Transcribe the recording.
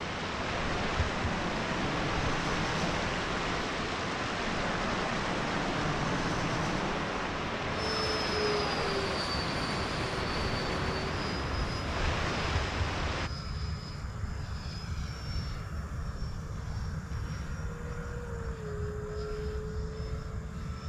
(no speech)